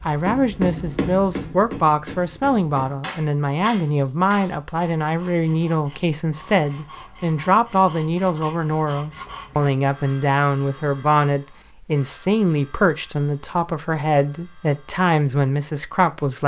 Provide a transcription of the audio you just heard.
I ravaged Mrs. Mill's workbox for a smelling bottle, and in my agony of mind applied an ivory needle case instead, and dropped all the needles over Nora, rolling up and down with her bonnet insanely perched on the top of her head, at times when Mrs. Krupp was